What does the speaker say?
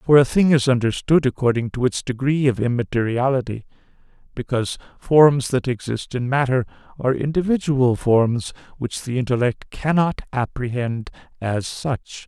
For a thing is understood according to its degree of immateriality, because forms that exist in matter are individual forms which the intellect cannot apprehend as such.